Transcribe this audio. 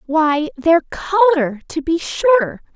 Why, their color, to be sure.